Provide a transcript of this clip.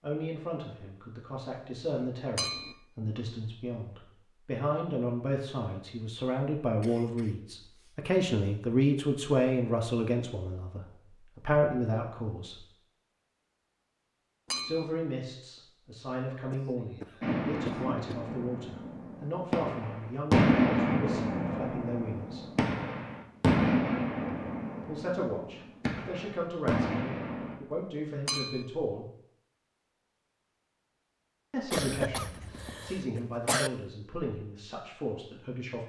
Only in front of him could the Cossack discern the terrace and the distance beyond. Behind and on both sides he was surrounded by a wall of reeds. Occasionally the reeds would sway and rustle against one another, apparently without cause. Silvery mists, a sign of coming morning, glittered white above the water, and not far from him young birds were whistling, flapping their wings. We'll set a watch. If they should come to ransom, it won't do for him to have been torn. Yes, said Lukashka, seizing him by the shoulders and pulling him with such force that Ergushov